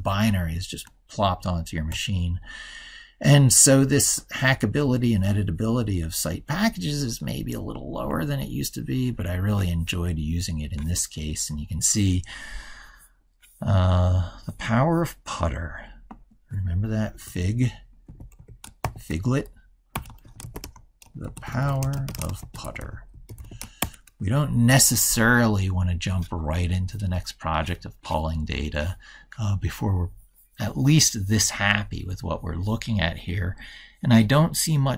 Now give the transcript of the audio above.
binary is just plopped onto your machine. And so this hackability and editability of site packages is maybe a little lower than it used to be, but I really enjoyed using it in this case. And you can see the power of Putter. Remember that? Figlet? The power of Putter. We don't necessarily want to jump right into the next project of pulling data before we're at least this happy with what we're looking at here. And I don't see much